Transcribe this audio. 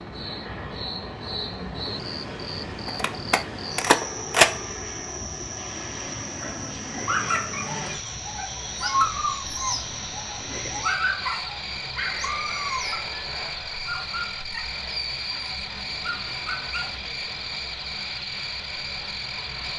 (no speech)